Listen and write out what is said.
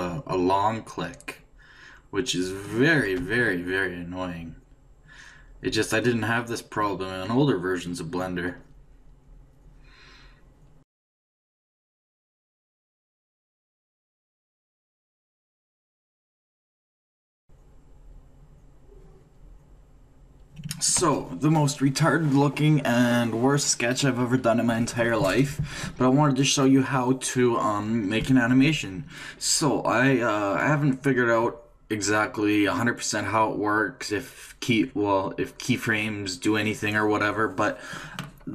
a long click, which is very, very, very annoying. I didn't have this problem in older versions of Blender. So, the most retarded looking and worst sketch I've ever done in my entire life, but I wanted to show you how to make an animation. So, I haven't figured out exactly 100% how it works, if keyframes do anything or whatever, but